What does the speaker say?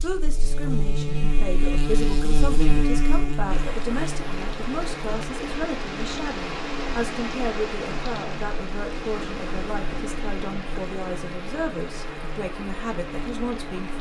Although this discrimination in favour of visible consumption has come about that the domestic net of most classes is relatively shabby, as compared with the affair of that overt portion of their life that is carried on before the eyes of observers, of breaking a habit that has once been